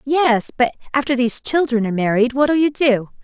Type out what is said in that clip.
Yes, but after these children are married, what'll you do?